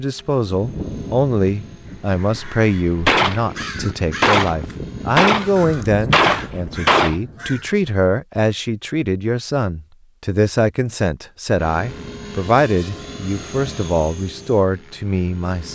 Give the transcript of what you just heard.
disposal. Only, I must pray you not to take her life." "I am going, then," answered she, "to treat her as she treated your son." "To this I consent," said I, "provided you first of all restore to me my son."